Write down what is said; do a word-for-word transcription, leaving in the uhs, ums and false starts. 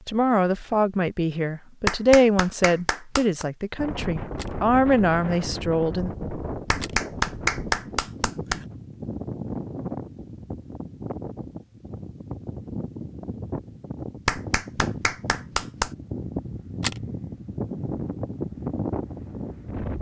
Tomorrow the fog might be here, but today, one said, it is like the country. Arm in arm they strolled in.